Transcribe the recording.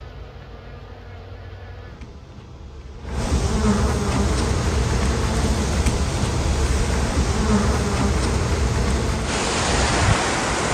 (no speech)